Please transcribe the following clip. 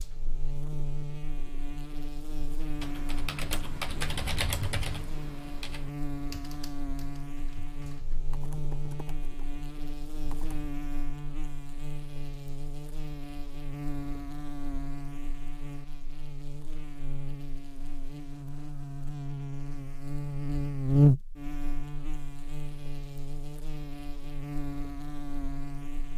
(no speech)